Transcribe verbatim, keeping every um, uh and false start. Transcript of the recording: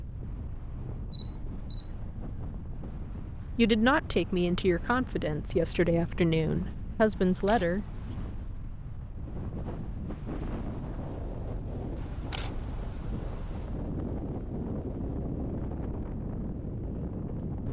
You did not take me into your confidence yesterday afternoon. Husband's letter.